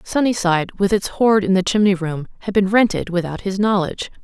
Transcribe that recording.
Sunnyside, with its hoard in the chimney room, had been rented without his knowledge.